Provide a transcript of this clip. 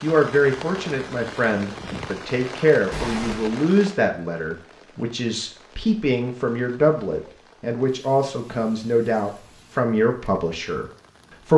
You are very fortunate, my friend, but take care, or you will lose that letter, which is peeping from your doublet, and which also comes, no doubt, from your publisher.